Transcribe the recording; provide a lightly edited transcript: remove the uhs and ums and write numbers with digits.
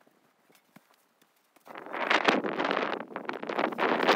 (no speech)